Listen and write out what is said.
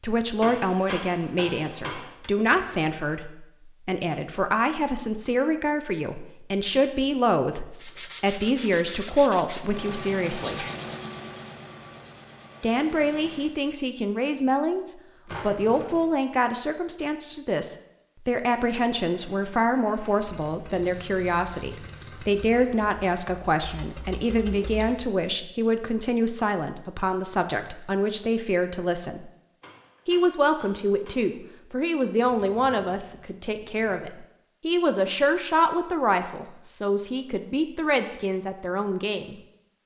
To which Lord Elmwood again made answer, "Do not, Sandford;" and added, "for I have a sincere regard for you, and should be loath, at these years, to quarrel with you seriously." "Dan Brayley he thinks he can raise mellings, but the old fool ain't got a circumstance to this." Their apprehensions were far more forcible than their curiosity. They dared not ask a question, and even began to wish he would continue silent upon the subject on which they feared to listen. "He was welcome to it too, for he was the only one of us that could take care of it. He was a sure shot with the rifle, so's he could beat the redskins at their own game.